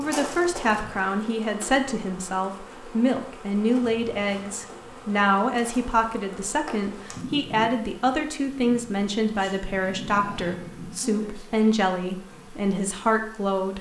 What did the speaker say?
Over the first half-crown he had said to himself, "Milk and new-laid eggs." Now, as he pocketed the second, he added the other 2 things mentioned by the parish doctor, soup and jelly, and his heart glowed.